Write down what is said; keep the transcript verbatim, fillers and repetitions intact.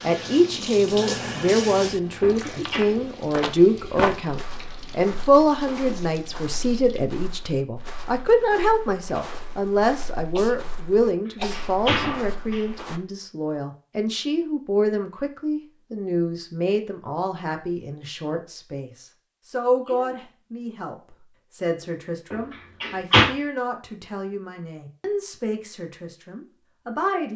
At each table there was in truth a king or a duke or a count, and full a hundred knights were seated at each table. I could not help myself, unless I were willing to be false and recreant and disloyal. And she who bore them quickly the news made them all happy in a short space. "So God me help," said Sir Tristram, "I fear not to tell you my name." Then spake Sir Tristram, "Abide